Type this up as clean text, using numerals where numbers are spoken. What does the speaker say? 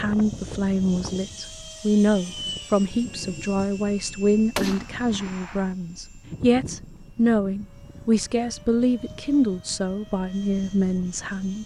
and the flame was lit, we know, from heaps of dry waste win and casual brands. Yet, knowing, we scarce believe it kindled so by mere men's hand.